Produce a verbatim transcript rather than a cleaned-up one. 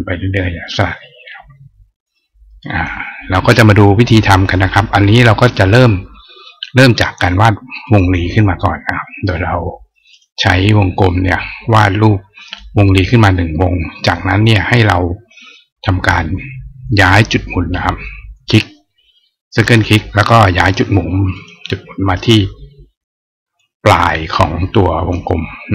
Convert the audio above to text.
ไปเรื่อยๆใส่อ่าเราก็จะมาดูวิธีทำกันนะครับอันนี้เราก็จะเริ่มเริ่มจากการวาดวงรีขึ้นมาก่อนนะครับโดยเราใช้วงกลมเนี่ยวาดรูปวงรีขึ้นมาหนึ่งวงจากนั้นเนี่ยให้เราทำการย้ายจุดหมุนนะครับคลิกเซอร์เคิลคลิกแล้วก็ย้ายจุดหมุนจุดหมุนมาที่ปลายของตัววงกลม